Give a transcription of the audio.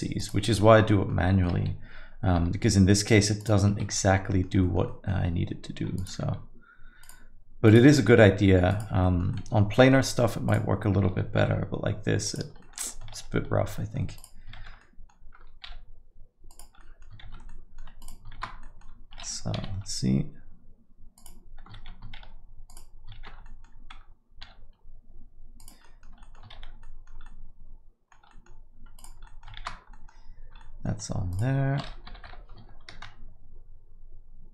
which is why I do it manually, because in this case it doesn't exactly do what I need it to do. So, but it is a good idea. On planar stuff it might work a little bit better, but like this it's a bit rough, I think. So let's see. That's on there.